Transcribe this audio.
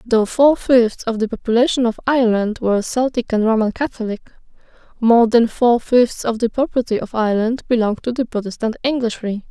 Though 4/5 of the population of Ireland were Celtic and Roman Catholic, more than 4/5 of the property of Ireland belonged to the Protestant Englishry.